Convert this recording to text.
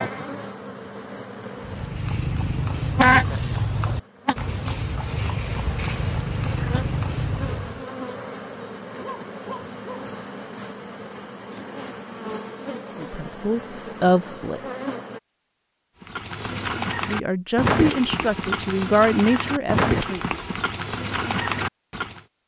Of life. We are justly instructed to regard nature as supreme.